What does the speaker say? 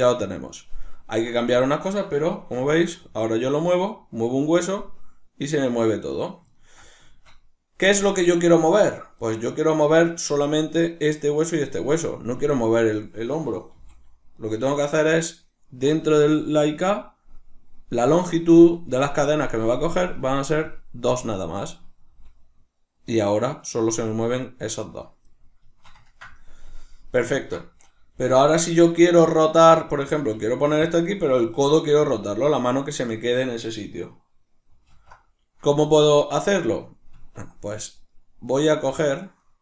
Ya lo tenemos. Hay que cambiar unas cosas, pero como veis, ahora yo lo muevo un hueso y se me mueve todo. ¿Qué es lo que yo quiero mover? Pues yo quiero mover solamente este hueso y este hueso. No quiero mover el hombro. Lo que tengo que hacer es, dentro de la IK, la longitud de las cadenas que me va a coger van a ser 2 nada más. Y ahora solo se me mueven esos 2. Perfecto. Pero ahora si yo quiero rotar, por ejemplo, quiero poner esto aquí, pero el codo quiero rotarlo, la mano que se me quede en ese sitio. ¿Cómo puedo hacerlo? Pues voy a coger